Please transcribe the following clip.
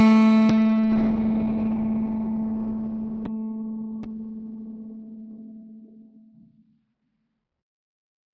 (no speech)